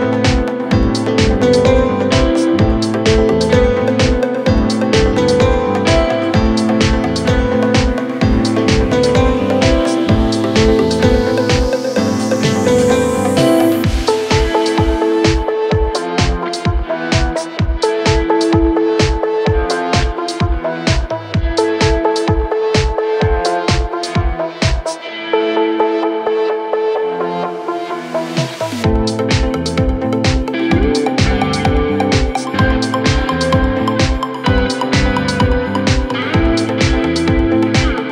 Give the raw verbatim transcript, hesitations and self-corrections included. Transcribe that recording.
(no speech)